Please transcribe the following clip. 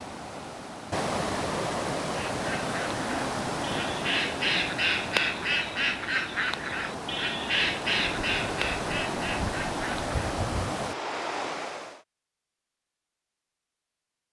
(no speech)